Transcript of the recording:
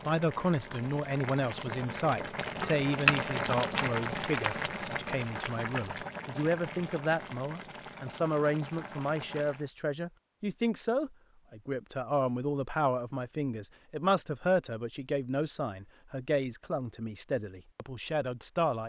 Neither Coniston nor anyone else was in sight, save Anita's dark-robed figure, which came into my room. "Did you ever think of that, Moa? And some arrangement for my share of this treasure?" "You think so?" I gripped her arm with all the power of my fingers. It must have hurt her, but she gave no sign. Her gaze clung to me steadily. Purple-shadowed starlight